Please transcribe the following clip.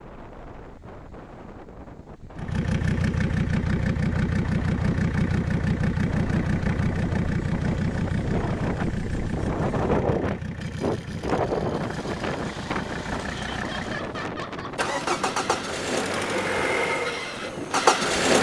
(no speech)